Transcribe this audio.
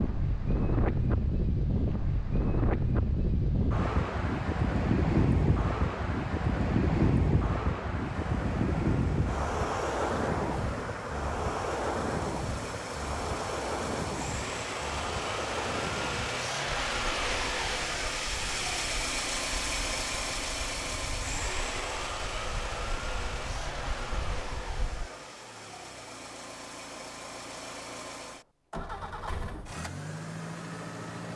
(no speech)